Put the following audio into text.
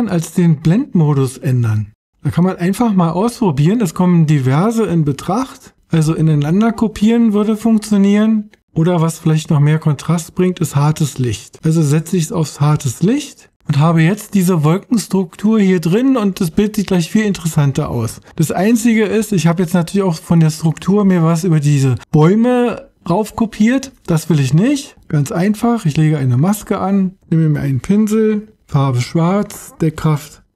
als den Blendmodus ändern. Da kann man einfach mal ausprobieren. Es kommen diverse in Betracht. Also ineinander kopieren würde funktionieren. Oder was vielleicht noch mehr Kontrast bringt, ist hartes Licht. Also setze ich es aufs hartes Licht und habe jetzt diese Wolkenstruktur hier drin und das Bild sieht gleich viel interessanter aus. Das Einzige ist, ich habe jetzt natürlich auch von der Struktur mir was über diese Bäume raufkopiert. Das will ich nicht. Ganz einfach, ich lege eine Maske an, nehme mir einen Pinsel, Farbe schwarz, Deckkraft